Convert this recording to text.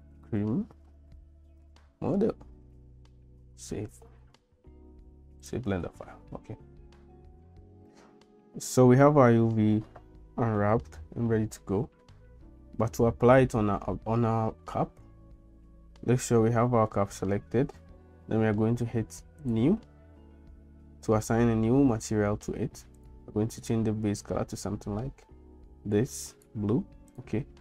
green model. Save Blender file. Okay, so we have our UV unwrapped and ready to go. But to apply it on our cap, make sure we have our cap selected. Then we are going to hit new to assign a new material to it. We're going to change the base color to something like this, blue. Okay,